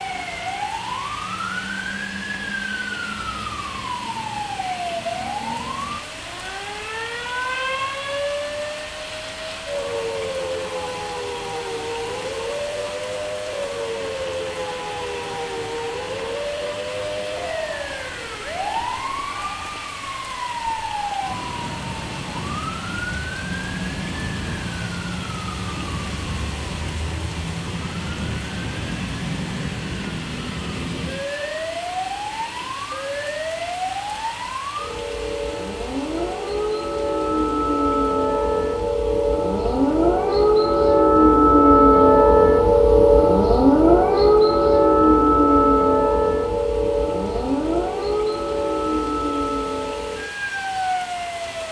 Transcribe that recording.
(no speech)